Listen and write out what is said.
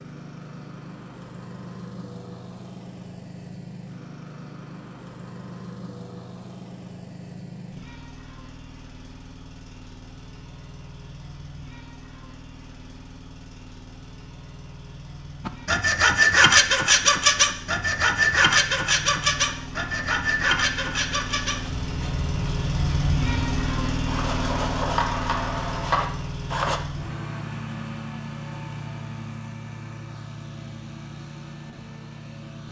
(no speech)